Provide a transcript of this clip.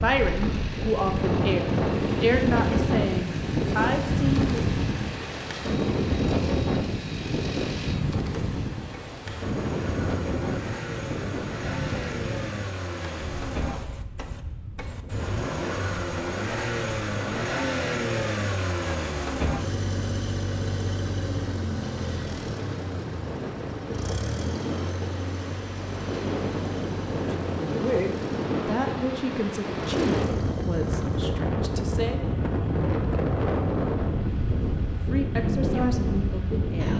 Byron, who often dared not say, "I've seen the wig." That which he considered cheap was, strange to say, free exercise in the open air.